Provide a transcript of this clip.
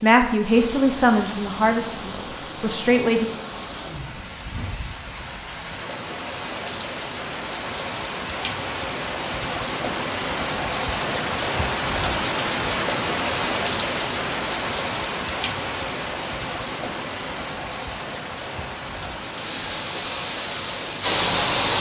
Matthew, hastily summoned from the harvest field, was straightway